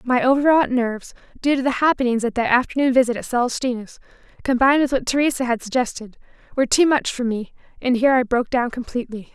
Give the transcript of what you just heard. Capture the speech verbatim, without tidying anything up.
My overwrought nerves, due to the happenings at that afternoon visit at Celestina's, combined with what Teresa had suggested, were too much for me, and here I broke down completely.